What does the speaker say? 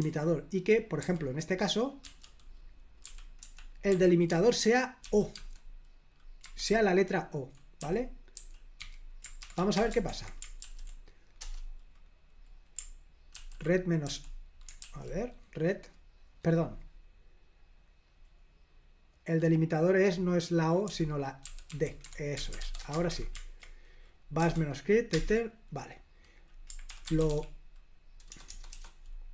delimitador y que, por ejemplo, en este caso, el delimitador sea O, sea la letra O, ¿vale? Vamos a ver qué pasa. Red menos, a ver, red, perdón. El delimitador no es la O, sino la D, eso es, ahora sí. Vas menos que, vale.